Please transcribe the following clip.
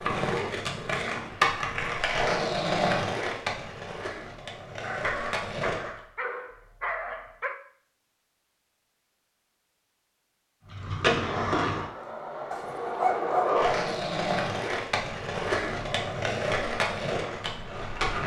(no speech)